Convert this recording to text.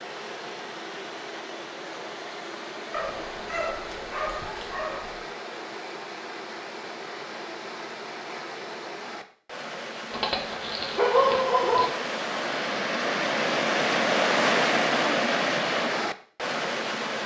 (no speech)